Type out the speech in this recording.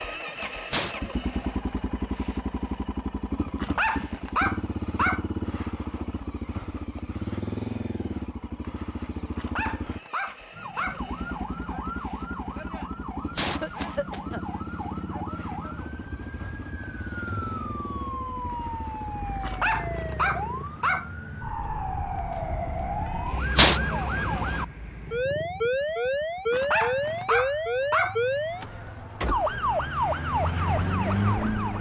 (no speech)